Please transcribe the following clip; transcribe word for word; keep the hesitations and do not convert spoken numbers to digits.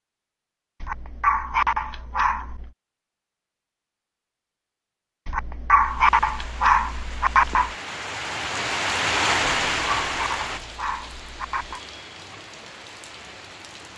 (no speech)